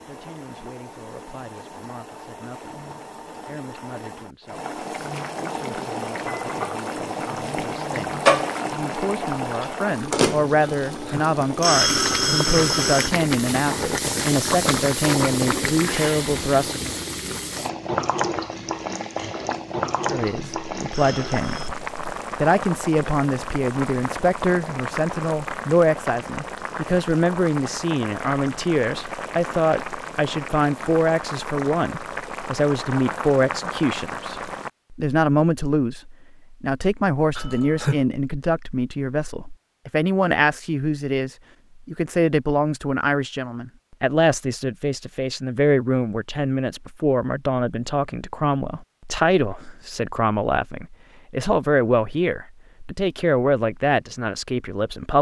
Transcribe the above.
D'Artagnan was waiting for a reply to his remark and said nothing. Aramis muttered to himself. These horsemen were our friends, or rather, an avant-garde, composed of D'Artagnan and Athos. In a second, D'Artagnan made 3 terrible thrusts. "There is," replied D'Artagnan, "that I can see upon this pier neither inspector, nor sentinel, nor exciseman, because remembering the scene at Armentières, I thought I should find 4 axes for 1, as I was to meet 4 executioners. There's not a moment to lose. Now take my horse to the nearest inn and conduct me to your vessel. If anyone asks you whose it is, you can say that it belongs to an Irish gentleman." At last they stood face to face in the very room where 10 minutes before Mordaunt had been talking to Cromwell. "Title," said Cromwell, laughing, "is all very well here. To take care a word like that does not escape your lips in public.